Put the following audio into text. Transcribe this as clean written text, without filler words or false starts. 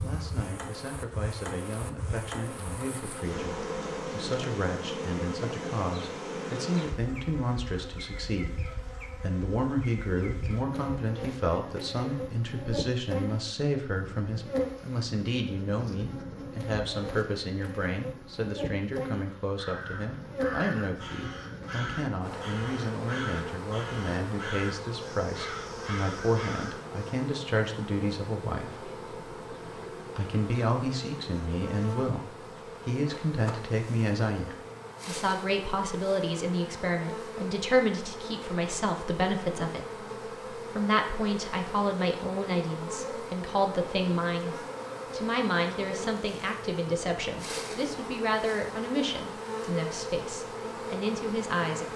Last night, the sacrifice of a young, affectionate, and beautiful creature was such a wretch and in such a cause, it seemed a thing too monstrous to succeed. And the warmer he grew, the more confident he felt that some interposition must save her from his... Unless indeed you know me, and have some purpose in your brain, said the stranger, coming close up to him. I am no thief. I cannot, in reason or in nature, love the man who pays this price in my poor hand. I can discharge the duties of a wife. I can be all he seeks in me, and will. He is content to take me as I am. I saw great possibilities in the experiment, and determined to keep for myself the benefits of it. From that point, I followed my own ideas, and called the thing mine. To my mind, there is something active in deception. This would be rather an omission, to Neff's face, and into his eyes